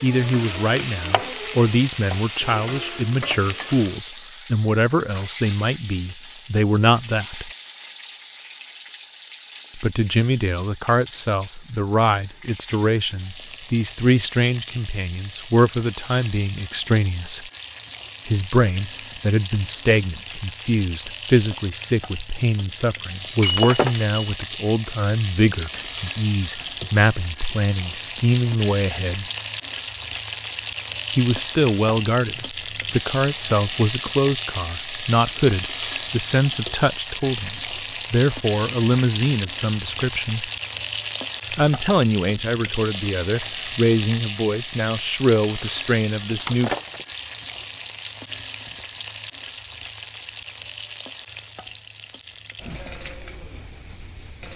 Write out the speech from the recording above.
Either he was right now, or these men were childish, immature fools, and whatever else they might be, they were not that. But to Jimmie Dale, the car itself, the ride, its duration, these three strange companions were for the time being extraneous. His brain, that had been stagnant, confused, physically sick with pain and suffering, was working now with its old-time vigor and ease, mapping, planning, scheming the way ahead. He was still well guarded. The car itself was a closed car, not hooded. The sense of touch told him. Therefore, a limousine of some description. "I'm telling you, ain't I?" retorted the other, raising a voice now shrill with the strain of this new...